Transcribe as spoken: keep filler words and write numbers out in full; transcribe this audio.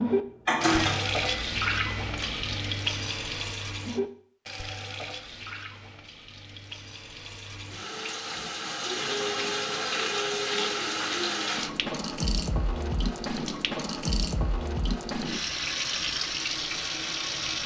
(no speech)